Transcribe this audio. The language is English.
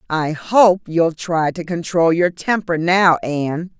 I hope you'll try to control your temper now, Anne.